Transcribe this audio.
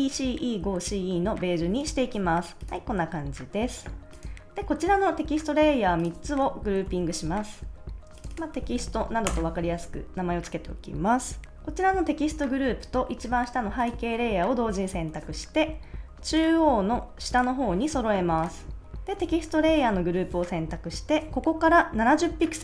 CE5CE のベージュにしていきます。はい、こんな感じです。で、こちらのテキストレイヤー3つをグルーピングします。テキストなどと分かりやすく名前を付けておきます。こちらのテキストグループと一番下の背景レイヤーを同時に選択して、中央の下の方に揃えます。で、テキストレイヤーのグループを選択して、ここから70ピクセ